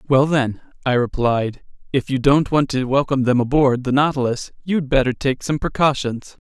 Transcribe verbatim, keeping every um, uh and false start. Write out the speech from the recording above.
"Well then," I replied, "if you don't want to welcome them aboard the Nautilus, you'd better take some precautions."